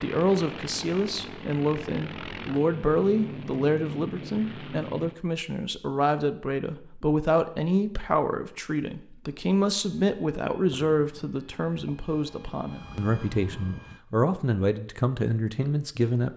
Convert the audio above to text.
The Earls of Cassilis and Lothian, Lord Burleigh, the Laird of Liberton, and other commissioners arrived at Breda, but without any power of treating. The king must submit without reserve to the terms imposed upon him. And reputation are often invited to come to entertainments given at